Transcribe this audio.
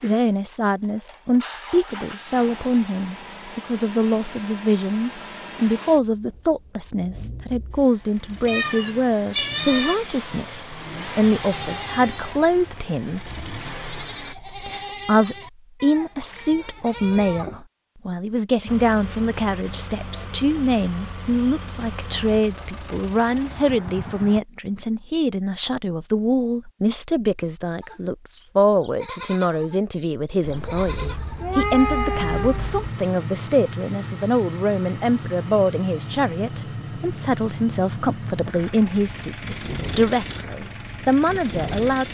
Then a sadness unspeakable fell upon him because of the loss of the vision, and because of the thoughtlessness that had caused him to break his word. His righteousness in the office had clothed him as in a suit of mail. While he was getting down from the carriage steps, 2 men who looked like tradespeople ran hurriedly from the entrance and hid in the shadow of the wall. Mr. Bickersdyke looked forward to tomorrow's interview with his employee. He entered the cab with something of the stateliness of an old Roman emperor boarding his chariot, and settled himself comfortably in his seat. Directly, the manager allowed